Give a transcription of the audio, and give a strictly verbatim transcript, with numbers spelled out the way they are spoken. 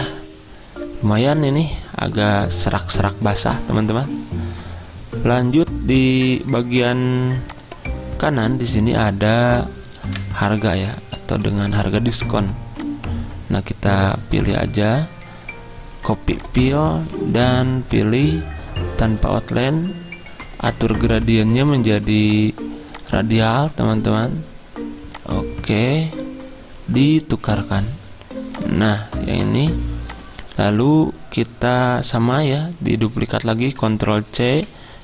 lumayan ini agak serak-serak basah teman-teman. Lanjut di bagian kanan di sini ada harga ya, atau dengan harga diskon. Nah, kita pilih aja copy fill dan pilih tanpa outline, atur gradiennya menjadi radial teman-teman. Oke, ditukarkan. Nah, yang ini lalu kita sama ya, diduplikat lagi, Ctrl C,